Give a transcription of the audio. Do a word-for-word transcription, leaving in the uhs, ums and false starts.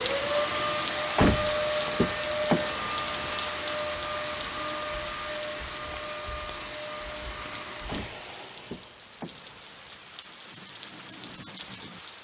(no speech)